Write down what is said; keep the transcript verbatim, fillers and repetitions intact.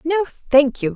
No, thank you.